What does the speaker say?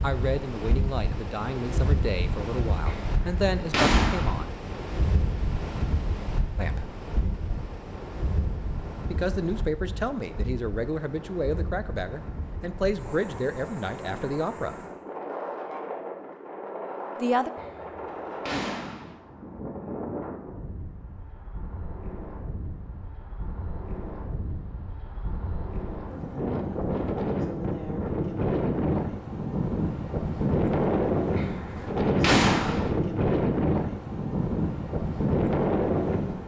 I read in the waning light of the dying midsummer day for a little while, and then, as darkness came on, lamp. Because the newspapers tell me that he's a regular habitué of the Crackerbacker and plays bridge there every night after the opera. The other...